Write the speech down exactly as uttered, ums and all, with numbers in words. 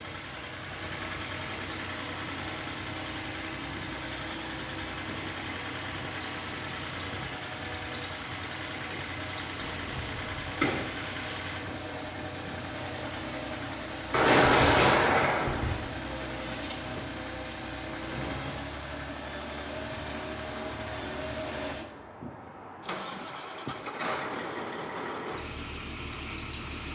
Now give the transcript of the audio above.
(no speech)